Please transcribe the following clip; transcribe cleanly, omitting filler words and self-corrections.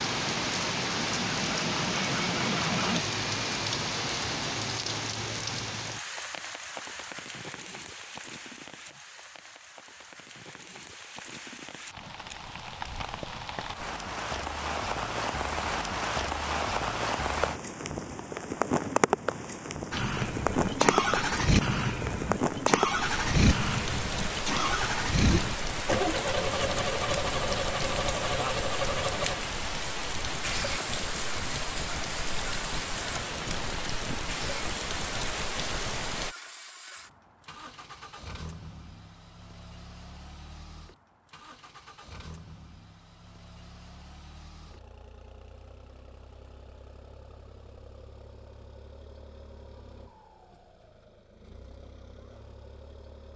(no speech)